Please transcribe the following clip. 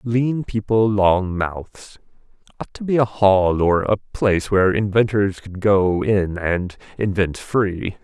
Lean people, long mouths. Ought to be a hall or a place where inventors could go in and invent free.